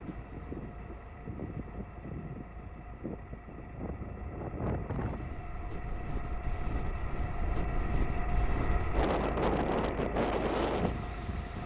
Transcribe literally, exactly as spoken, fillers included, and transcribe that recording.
(no speech)